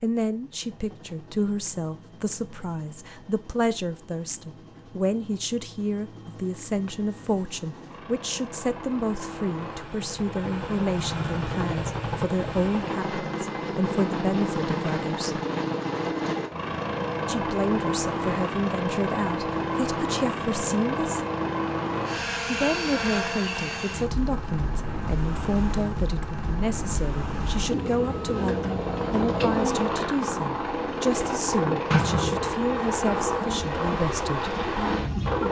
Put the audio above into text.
And then she pictured to herself the surprise, the pleasure of Thurston, when he should hear of the ascension of fortune, which should set them both free to pursue their inclinations and plans for their own happiness and for the benefit of others. She blamed herself for having ventured out, yet could she have foreseen this? He then made her acquainted with certain documents, and informed her that it would be necessary she should go up to London, and advised her to do so, just as soon as she should feel herself sufficiently rested.